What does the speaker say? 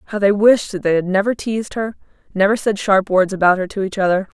How they wished that they had never teased her, never said sharp words about her to each other.